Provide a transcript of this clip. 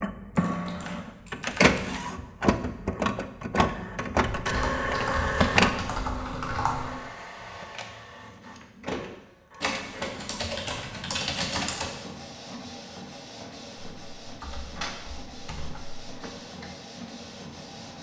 (no speech)